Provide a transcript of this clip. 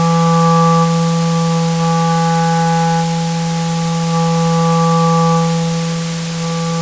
(no speech)